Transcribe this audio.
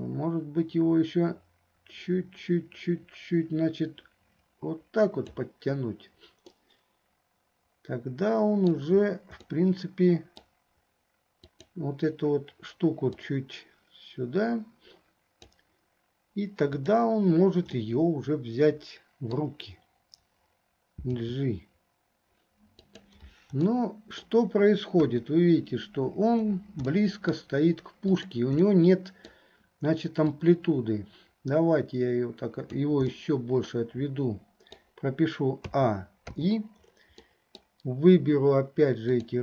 Может быть, его еще чуть-чуть, значит, вот так вот подтянуть. Тогда он уже, в принципе, вот эту вот штуку чуть сюда. И тогда он может ее уже взять в руки. G. Но что происходит? Вы видите, что он близко стоит к пушке. У него нет, значит, амплитуды. Давайте я его еще больше отведу. Пропишу А. И выберу опять же эти